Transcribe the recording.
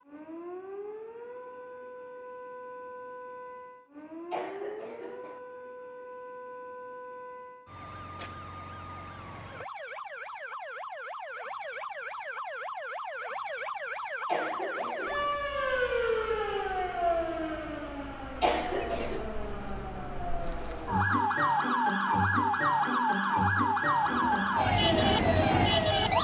(no speech)